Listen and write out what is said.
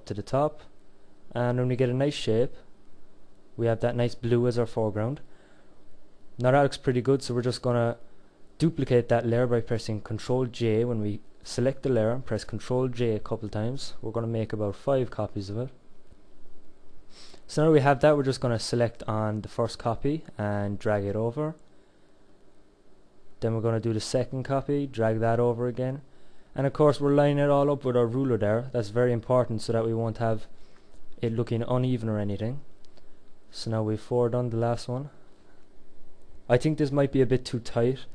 to the top, and when we get a nice shape, we have that nice blue as our foreground. Now that looks pretty good, so we're just gonna duplicate that layer by pressing Ctrl J. When we select the layer and press Ctrl J a couple times, we're gonna make about 5 copies of it. So now we have that, we're just gonna select on the first copy and drag it over. Then we're gonna do the second copy, drag that over again. And of course we're lining it all up with our ruler there. That's very important so that we won't have it looking uneven or anything. So now we've foredone the last one. I think this might be a bit too tight,